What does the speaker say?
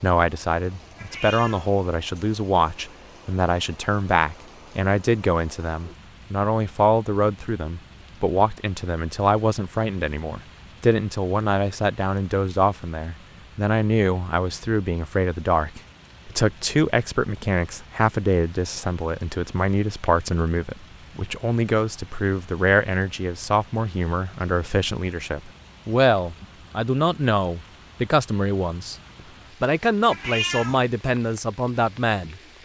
No, I decided. It's better on the whole that I should lose a watch than that I should turn back. And I did go into them. Not only followed the road through them, but walked into them until I wasn't frightened anymore. Did it until one night I sat down and dozed off in there. Then I knew I was through being afraid of the dark. It took 2 expert mechanics half a day to disassemble it into its minutest parts and remove it, which only goes to prove the rare energy of sophomore humor under efficient leadership. Well, I do not know the customary ones, but I cannot place all my dependence upon that man.